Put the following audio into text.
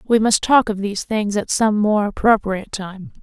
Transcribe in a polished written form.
We must talk of these things at some more appropriate time.